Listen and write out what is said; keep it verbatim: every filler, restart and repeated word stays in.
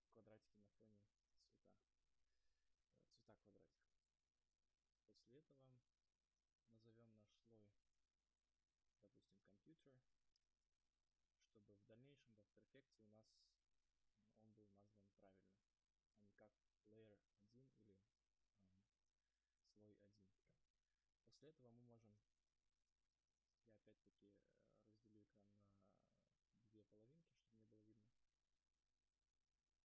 квадратики на фоне цвета. Цвета квадратиков. После этого назовем наш слой, допустим, компьютер, чтобы в дальнейшем в After Effects у нас он был назван правильно, а не как layer один или э, слой один. После этого мы можем, я опять-таки разделю экран на две половинки, чтобы не было видно.